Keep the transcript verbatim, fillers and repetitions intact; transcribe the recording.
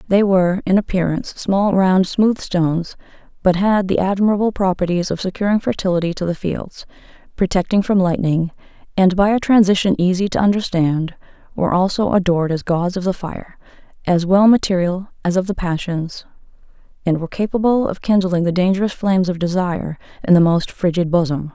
They were, in appearance, small, round, smooth stones, but had the admirable properties of securing fertility to the fields, protecting from lightning, and by a transition easy to understand, were also adored as gods of the fire, as well material as of the passions, and were capable of kindling the dangerous flames of desire in the most frigid bosom.